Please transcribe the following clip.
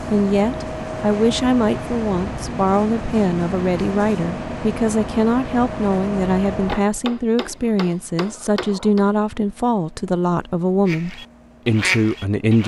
And yet, I wish I might for once borrow the pen of a ready writer, because I cannot help knowing that I have been passing through experiences such as do not often fall to the lot of a woman. Into an